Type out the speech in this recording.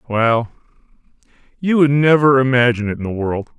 Well, you would never imagine it in the world.